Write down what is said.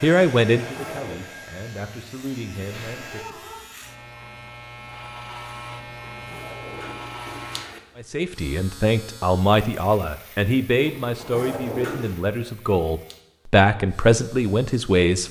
Here I went into the Caliph, and after saluting him and my safety, and thanked Almighty Allah, and he bade my story be written in letters of gold, back and presently went his ways.